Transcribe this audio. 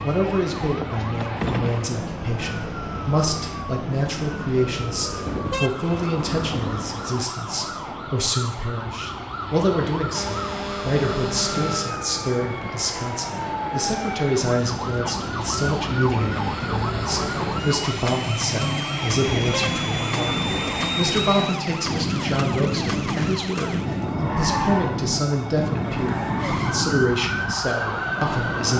Whatever is built by man for man's occupation must, like natural creations, fulfill the intention of its existence, or soon perish. While they were doing so, Riderhood still sat staring at the disconsolate. The secretary's eyes glanced with so much meaning in their ones. Mr. Boffin said, as if in answer to a remark, "Mr. Boffin takes Mr. John Rosedew at his word. His appointment to some indefinite period, consideration and salary, Boffin is